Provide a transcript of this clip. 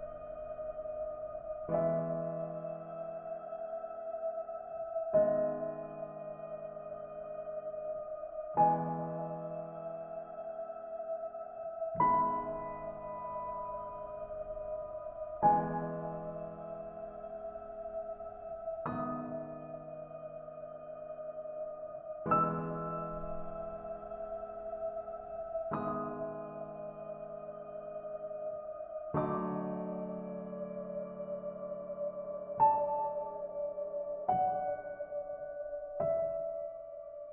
(no speech)